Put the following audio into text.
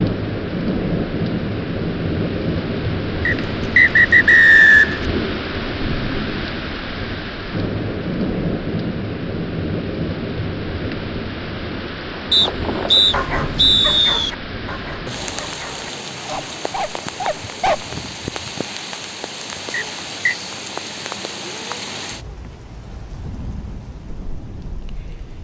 (no speech)